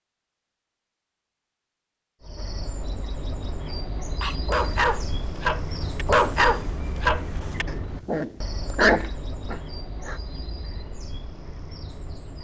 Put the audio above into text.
(no speech)